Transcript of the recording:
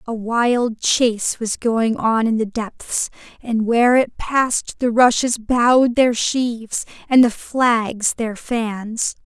A wild chase was going on in the depths, and where it passed the rushes bowed their sheaves, and the flags their fans.